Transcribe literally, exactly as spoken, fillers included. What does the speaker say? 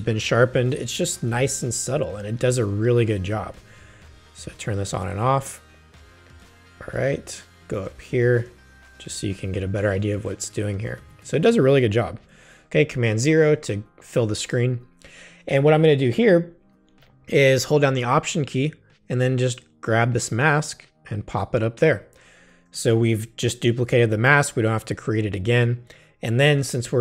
been sharpened. It's just nice and subtle, and it does a really good job. So turn this on and off. All right, go up here just so you can get a better idea of what it's doing here. So it does a really good job. Okay, Command zero to fill the screen. And what I'm gonna do here is hold down the Option key and then just grab this mask and pop it up there. So we've just duplicated the mask. We don't have to create it again. And then since we're